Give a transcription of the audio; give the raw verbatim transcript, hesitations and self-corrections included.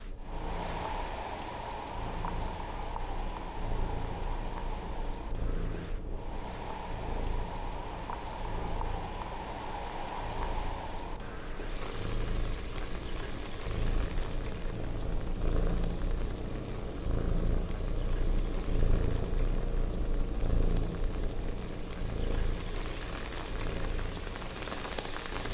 (no speech)